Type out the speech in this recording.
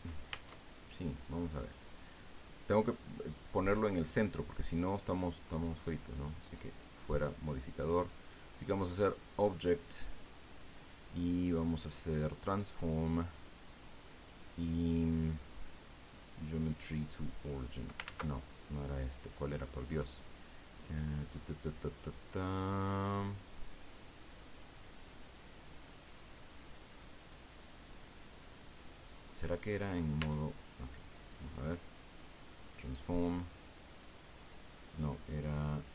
Sí, vamos a ver. Tengo que ponerlo en el centro porque si no estamos fritos, ¿no? Así que fuera modificador. Así que vamos a hacer object y vamos a hacer transform y geometry to origin. No era este. ¿Cuál era? Por Dios. ¿Será que era en modo? Okay. Vamos a ver. Transform. No, era